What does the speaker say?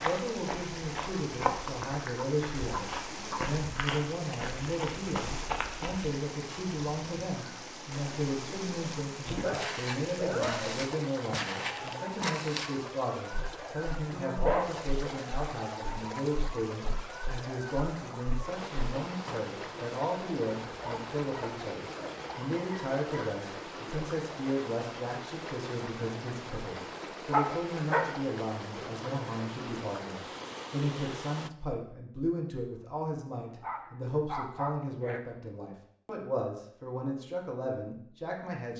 Quando o filho do Sahagya or Shiva went to number 1 eye and lit a field, one day that the tree belonged to them, and that they were sitting in church and they made up their mind to live there no longer, and sent a message to his father, telling him to have all the tables and alpacas in the village cleared, as he was going to bring such an enormous party that all the air might fill the whole place. When they retired to rest, the princess feared lest Jack should kiss her because of his pepper, so they told her not to be alarmed, as no harm should befall her. Then he took Simon's pipe and blew into it with all his might, in the hopes of calling his wife back to life. So it was, for when it struck 11, Jack my Hedgehog